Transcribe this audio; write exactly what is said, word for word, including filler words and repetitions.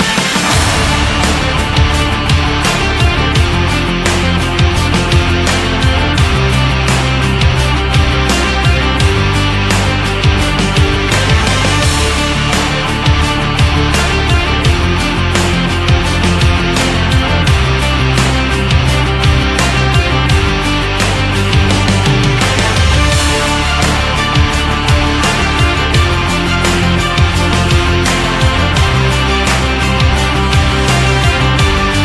(no speech)